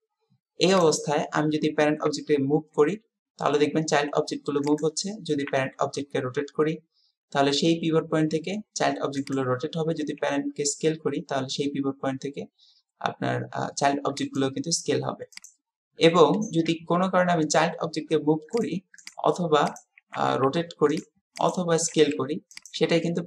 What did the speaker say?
এই অবস্থায় আমি যদি প্যারেন্ট অবজেক্টে মুভ করি তাহলে দেখবেন চাইল্ড অবজেক্টগুলো মুভ হচ্ছে। যদি প্যারেন্ট অবজেক্টকে রোটেট করি তাহলে সেই পিভট পয়েন্ট থেকে চাইল্ড অবজেক্টগুলো রোটেট হবে। যদি প্যারেন্টকে স্কেল করি তাহলে সেই পিভট পয়েন্ট থেকে আপনার চাইল্ড অবজেক্টগুলো কিন্তু স্কেল হবে। এবং যদি কোনো কারণে আমি চাইল্ড অবজেক্টকে মুভ করি অথবা রোটেট করি অথবা স্কেল করি সেটাই কিন্তু